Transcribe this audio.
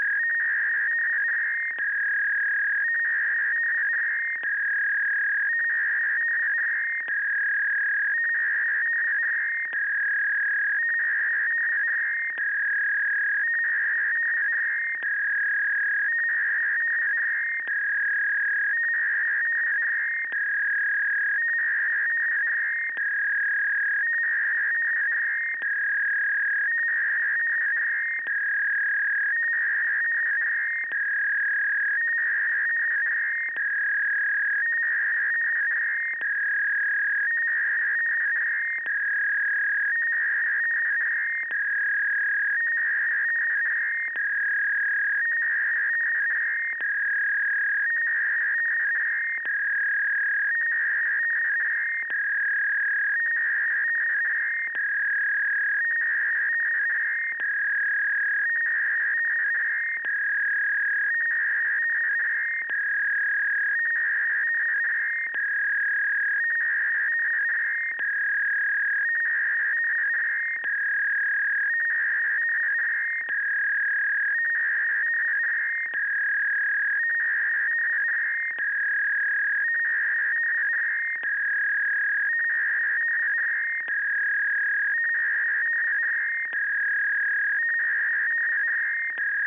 (no speech)